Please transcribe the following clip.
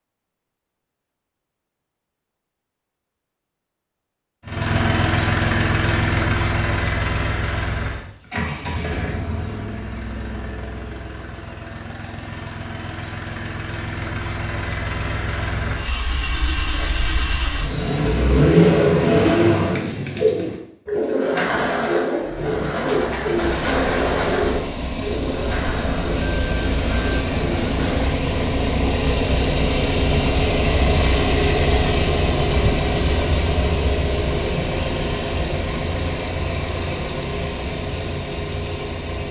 (no speech)